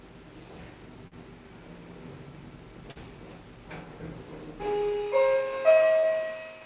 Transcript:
(no speech)